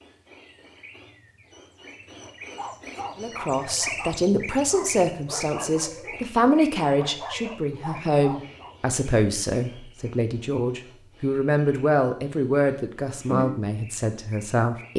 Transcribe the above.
Across that in the present circumstances the family carriage should bring her home. "I suppose so," said Lady George, who remembered well every word that Gus Mildmay had said to herself.